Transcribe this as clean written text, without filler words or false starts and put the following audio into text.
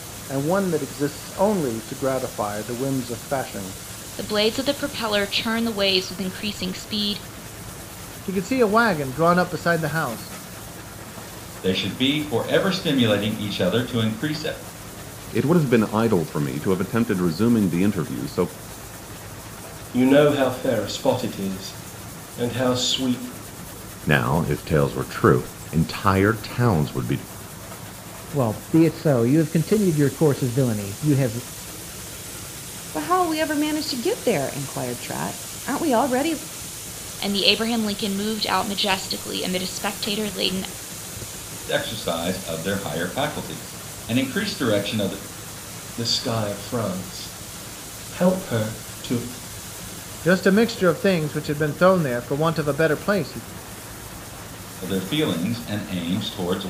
and one that exists only to gratify the whims of fashion. The blades of the propeller churn the waves with increasing speed. He could see a wagon drawn up beside the house. They should be forever stimulating each other to increase it. It would have been idle for me to have attempted resuming the interview, so... You know how fair a spot it is, and how sweet. Now, if tales were true, entire towns would be... Well, be it so. You have continued your course of villainy. You have... But how will we ever manage to get there? Inquired Tratt. Aren't we already... And the Abraham Lincoln moved out majestically amid a spectator-laden exercise of their higher faculties, an increased direction of the sky of France. Help her to... Just a mixture of things which had been thrown there for want of a better place. Of their feelings and aims towards